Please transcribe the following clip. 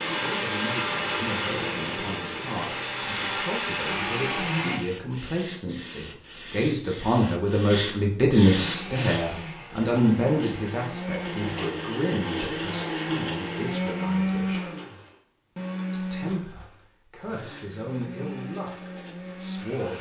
People make, for the most part, cultivated with a familiar complacency, gazed upon her with a most libidinous stare, and unbended his aspect into a grin that was truly Israelitish. Temper, cursed his own ill luck, swore